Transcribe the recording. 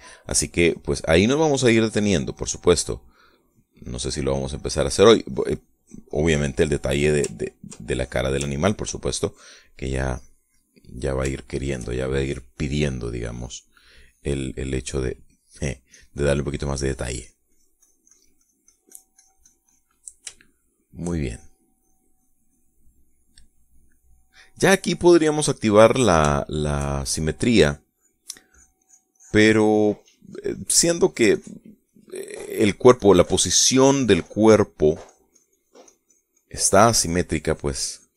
Así que pues ahí nos vamos a ir deteniendo, por supuesto. No sé si lo vamos a empezar a hacer hoy. Obviamente el detalle de la cara del animal, por supuesto, que ya va a ir queriendo, ya va a ir pidiendo, digamos, el hecho de darle un poquito más de detalle. Muy bien. Ya aquí podríamos activar la simetría, pero siendo que el cuerpo, la posición del cuerpo está asimétrica, pues